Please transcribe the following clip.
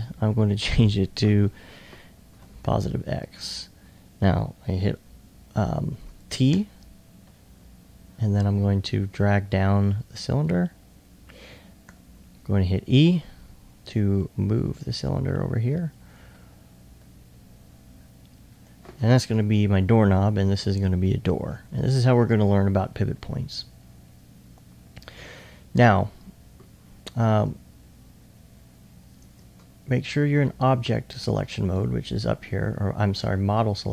I'm going to change it to positive x. Now I hit T, and then I'm going to drag down the cylinder. I'm going to hit E to move the cylinder over here. And that's going to be my doorknob, and this is going to be a door. And this is how we're going to learn about pivot points. Now, make sure you're in object selection mode, which is up here, or I'm sorry, model selection.